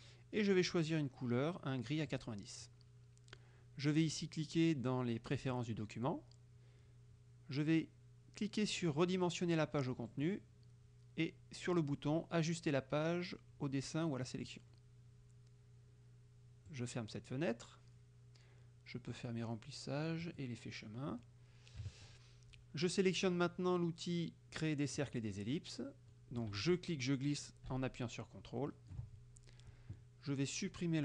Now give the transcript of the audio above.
Et je vais choisir une couleur, un gris à 90. Je vais ici cliquer dans les préférences du document. Je vais cliquer sur redimensionner la page au contenu et sur le bouton ajuster la page au dessin ou à la sélection. Je ferme cette fenêtre. Je peux faire mes remplissages et l'effet chemin. Je sélectionne maintenant l'outil créer des cercles et des ellipses. Donc je clique, je glisse en appuyant sur CTRL. Je vais supprimer